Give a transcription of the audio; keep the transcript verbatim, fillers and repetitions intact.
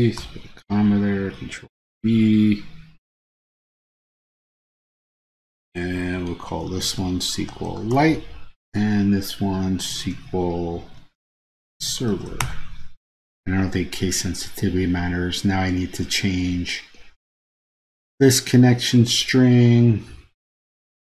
Put a comma there, control B. And we'll call this one S Q L Lite and this one S Q L Server. And I don't think case sensitivity matters. Now I need to change this connection string